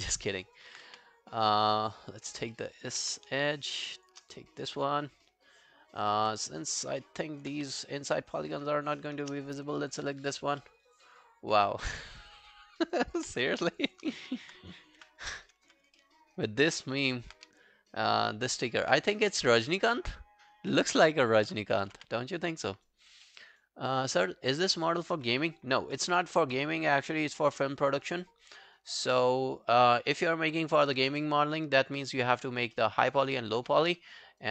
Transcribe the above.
Just kidding. Let's take this edge, take this one. Since I think these inside polygons are not going to be visible, let's select this one. Wow. Seriously? With this meme, this sticker, I think it's Rajnikant. Looks like a Rajnikant, don't you think so? Sir, is this model for gaming? No, it's not for gaming. Actually, it's for film production. So if you're making for the gaming modeling, that means you have to make the high poly and low poly.